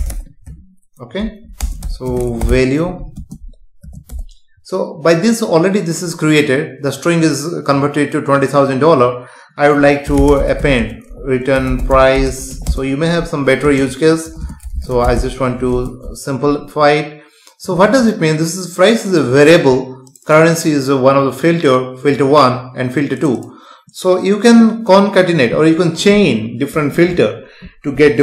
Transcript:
Okay, so value. So by this already this is created, the string is converted to $20,000. I would like to append return price. So you may have some better use case, so I just want to simplify it. So what does it mean? This is price is a variable, currency is one of the filter 1 and filter 2. So you can concatenate or you can chain different filter to get